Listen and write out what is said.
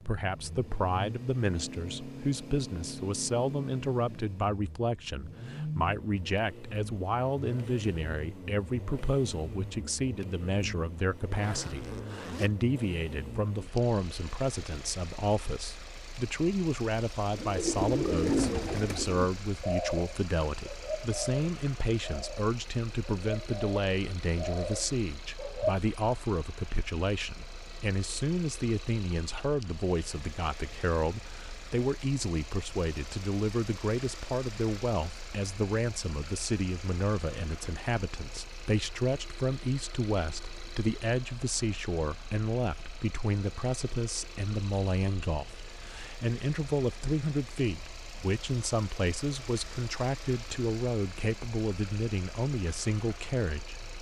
perhaps the pride of the ministers, whose business was seldom interrupted by reflection, might reject as wild and visionary every proposal which exceeded the measure of their capacity, and deviated from the forms and precedents of office. The treaty was ratified by solemn oaths and observed with mutual fidelity. The same impatience urged him to prevent the delay and danger of a siege by the offer of a capitulation, and as soon as the Athenians heard the voice of the Gothic herald, they were easily persuaded to deliver the greatest part of their wealth as the ransom of the city of Minerva and its inhabitants. They stretched from east to west to the edge of the seashore and left between the precipice and the Malayan Gulf an interval of 300 feet, which in some places was contracted to a road capable of admitting only a single carriage.